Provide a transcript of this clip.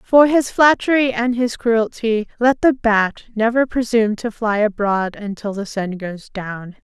For his flattery and his cruelty, let the bat never presume to fly abroad until the sun goes down.